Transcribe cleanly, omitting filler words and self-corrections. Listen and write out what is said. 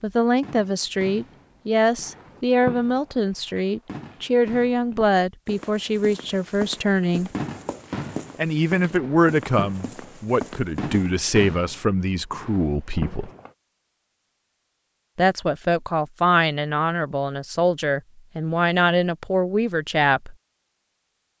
But the length of a street, yes, the air of a Milton street, cheered her young blood before she reached her first turning. And even if it were to come, what could it do to save us from these cruel people? That's what folk call fine and honorable in a soldier, and why not in a poor weaver chap?